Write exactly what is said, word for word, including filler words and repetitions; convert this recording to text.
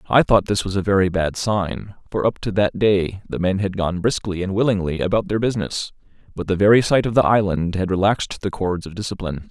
I thought this was a very bad sign, for up to that day the men had gone briskly and willingly about their business, but the very sight of the island had relaxed the cords of discipline.